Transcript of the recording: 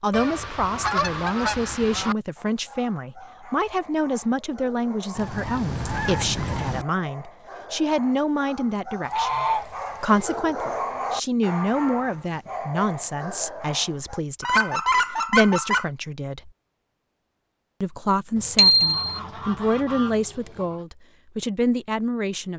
Although Miss Pross, through her long association with the French family, might have known as much of their languages of her own, if she had had a mind, she had no mind in that direction. Consequently, she knew no more of that nonsense, as she was pleased to call it, than Mr. Cruncher did. Of cloth and satin, embroidered and laced with gold, which had been the admiration of